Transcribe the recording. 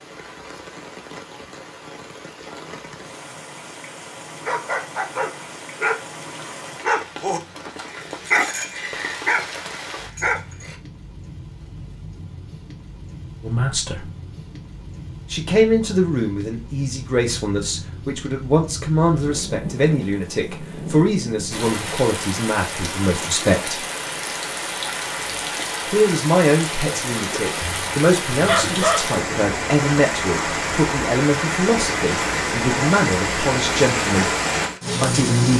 Master. She came into the room with an easy gracefulness which would at once command the respect of any lunatic, for easiness is one of the qualities mad people most respect. Here was my own pet lunatic, the most pronounced of his type that I've ever met with, talking elemental philosophy and with the manner of a polished gentleman. I might even